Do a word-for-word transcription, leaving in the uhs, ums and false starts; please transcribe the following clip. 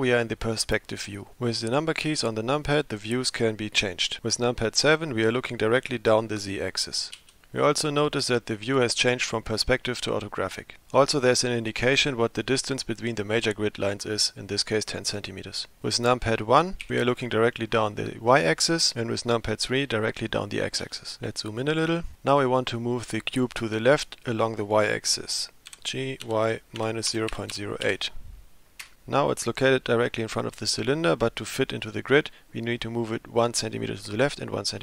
We are in the perspective view. With the number keys on the numpad, the views can be changed. With numpad seven, we are looking directly down the z-axis. We also notice that the view has changed from perspective to orthographic. Also, there's an indication what the distance between the major grid lines is, in this case ten centimeters. With numpad one, we are looking directly down the y-axis, and with numpad three, directly down the x-axis. Let's zoom in a little. Now we want to move the cube to the left along the y-axis. G, y, minus zero point zero eight. Now it's located directly in front of the cylinder, but to fit into the grid, we need to move it one centimeter to the left and one centimeter